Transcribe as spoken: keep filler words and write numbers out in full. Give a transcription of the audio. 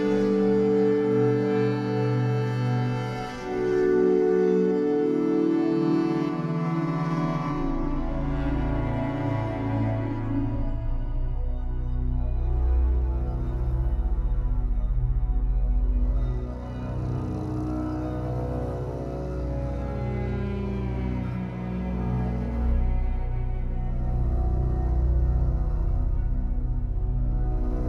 (no speech)